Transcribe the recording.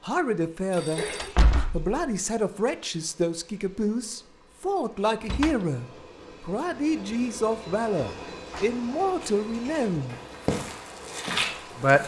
Horrid affair that. A bloody set of wretches, those Kickapoos. Fought like a hero. Prodigies of valor. Immortal renown. But